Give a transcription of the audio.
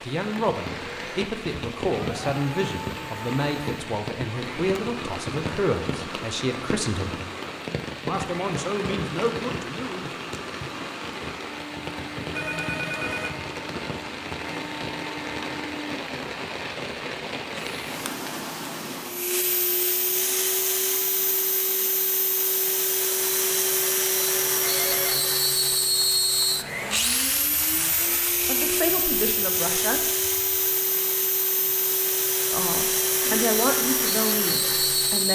The young Robin, Epithet recalled a sudden vision of the maid Fitzwalter and her queer little toss of her curls, as she had christened him. Master Monceux means no good to you. Position of Russia. And I want you to know me.